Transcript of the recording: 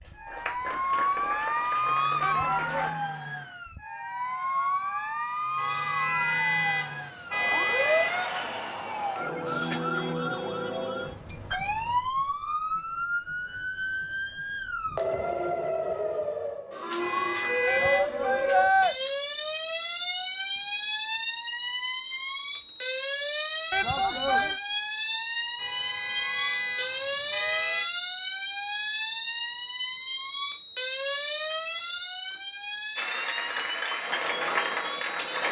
(no speech)